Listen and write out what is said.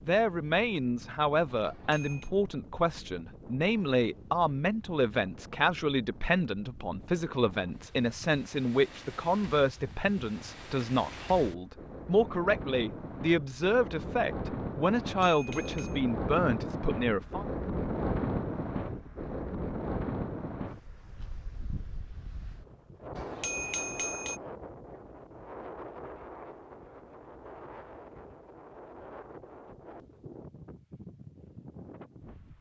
There remains, however, an important question, namely, are mental events causally dependent upon physical events in a sense in which the converse dependence does not hold? More correctly, the observed effect when a child which has been burnt is put near a fire.